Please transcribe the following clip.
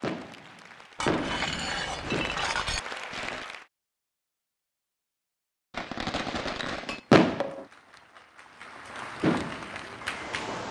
(no speech)